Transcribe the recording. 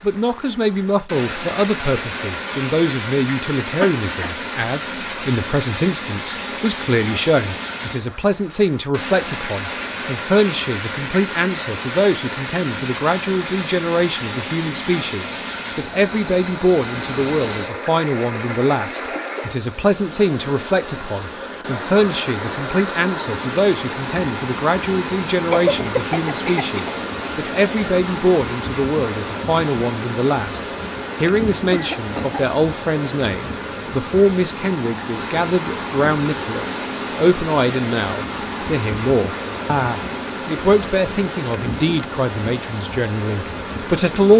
but knockers may be muffled for other purposes than those of mere utilitarianism, as, in the present instance, was clearly shown. It is a pleasant thing to reflect upon, and furnishes a complete answer to those who contend for the gradual degeneration of the human species, that every baby born into the world is a finer one than the last. It is a pleasant thing to reflect upon, and furnishes a complete answer to those who contend for the gradual degeneration of the human species, that every baby born into the world is a finer one than the last. Hearing this mention of their old friend's name, the 4 Miss Kenwigses gathered round Nicholas, open-eyed and now, to hear more. "Ah, it won't bear thinking of indeed," cried the matrons generally, "but it'll